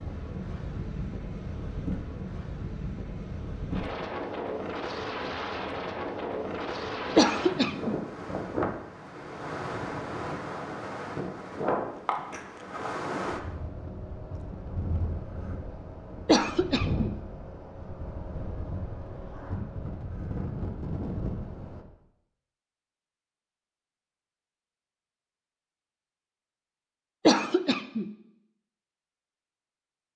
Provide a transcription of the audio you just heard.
(no speech)